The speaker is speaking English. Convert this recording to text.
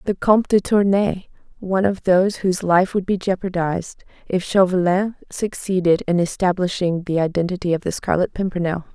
The Comte de Tournai, one of those whose life would be jeopardized if Chauvelin succeeded in establishing the identity of the Scarlet Pimpernel.